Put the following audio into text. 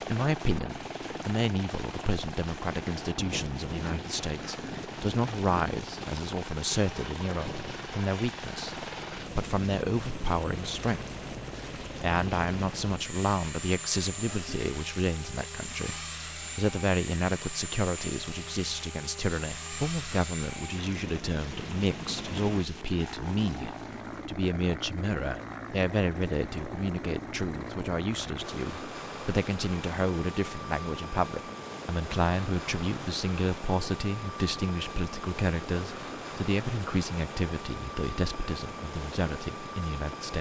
In my opinion, the main evil of the present democratic institutions of the United States does not arise, as is often asserted in Europe, from their weakness, but from their overpowering strength. And I am not so much alarmed at the excess of liberty which reigns in that country, as at the very inadequate securities which exist against tyranny. The form of government which is usually termed mixed has always appeared to me to be a mere chimera. They are very ready to communicate truths which are useless to you, but they continue to hold a different language in public. I am inclined to attribute the singular paucity of distinguished political characters to the ever-increasing activity of the despotism of the majority in the United States.